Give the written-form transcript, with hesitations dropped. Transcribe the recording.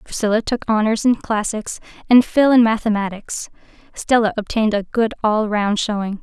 Priscilla took honors in classics and Phil in mathematics. Stella obtained a good all-round showing.